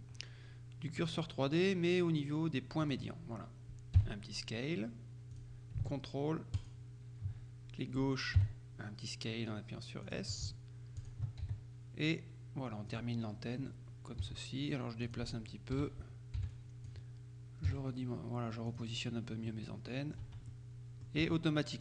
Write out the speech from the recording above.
du curseur 3D, mais au niveau des points médians. Voilà. Un petit scale, CTRL, clic gauche, un petit scale en appuyant sur S. Et voilà, on termine l'antenne comme ceci. Alors je déplace un petit peu. Voilà, je repositionne un peu mieux mes antennes. Et automatiquement,